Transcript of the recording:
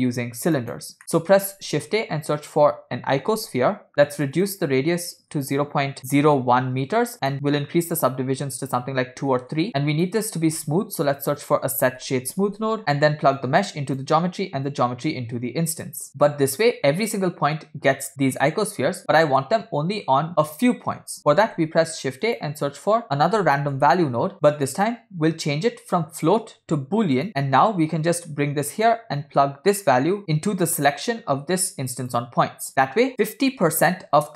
using cylinders. So press Shift A and search for an icosphere. Let's reduce the radius to 0.01 meters and we'll increase the subdivisions to something like 2 or 3. And we need this to be smooth, so let's search for a set shade smooth node and then plug the mesh into the geometry and the geometry into the instance. But this way, every single point gets these icospheres, but I want them only on a few points. For that, we press Shift A and search for another random value node, but this time we'll change it from float to boolean, and now we can just bring this here and plug this value into the selection of this instance on points. That way, 50% of